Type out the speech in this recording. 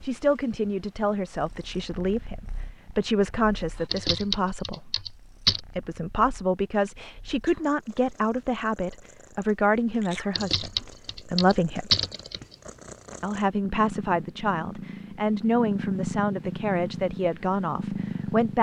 She still continued to tell herself that she should leave him, but she was conscious that this was impossible. It was impossible because she could not get out of the habit of regarding him as her husband and loving him. Well, having pacified the child, and knowing from the sound of the carriage that he had gone off, went back